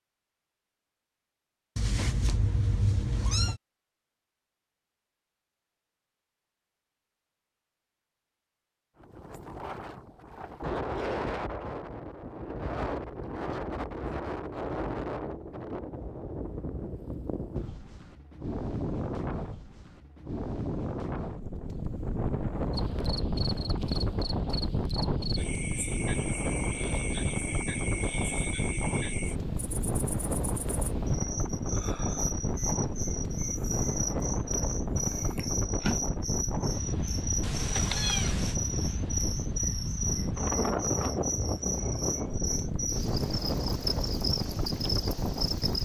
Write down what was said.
(no speech)